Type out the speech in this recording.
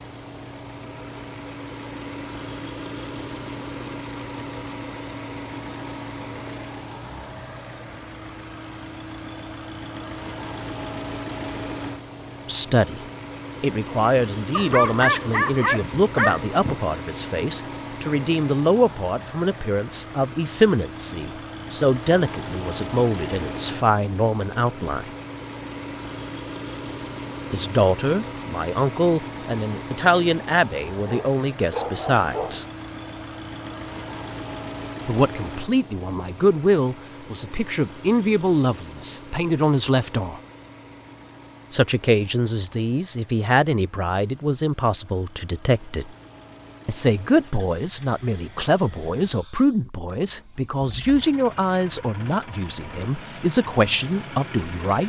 Study. It required indeed all the masculine energy of look about the upper part of his face to redeem the lower part from an appearance of effeminacy, so delicately was it molded in its fine Norman outline. His daughter, my uncle, and an Italian abbé were the only guests besides. But what completely won my goodwill was a picture of enviable loveliness painted on his left arm. Such occasions as these, if he had any pride, it was impossible to detect it. I say good boys, not merely clever boys or prudent boys, because using your eyes or not using them is a question of doing right